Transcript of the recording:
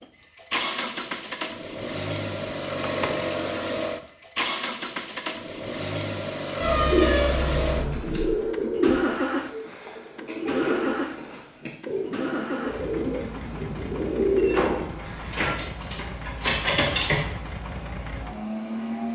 (no speech)